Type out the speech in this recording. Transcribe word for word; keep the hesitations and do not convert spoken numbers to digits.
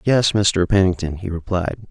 "Yes, Mister Pennington," he replied.